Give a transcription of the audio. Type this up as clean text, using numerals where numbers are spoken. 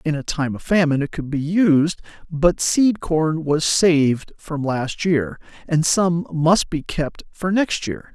In a time of famine, it could be used, but seed corn was saved from last year, and some must be kept for next year.